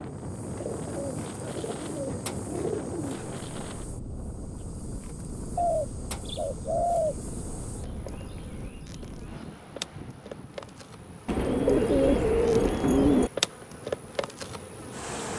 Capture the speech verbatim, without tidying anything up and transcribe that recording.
(no speech)